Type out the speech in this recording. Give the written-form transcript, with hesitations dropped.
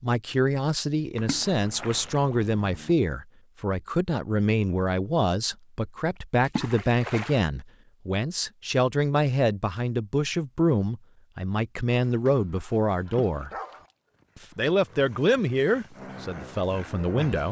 My curiosity, in a sense, was stronger than my fear, for I could not remain where I was, but crept back to the bank again, whence, sheltering my head behind a bush of broom, I might command the road before our door. "They left their glim here," said the fellow from the window.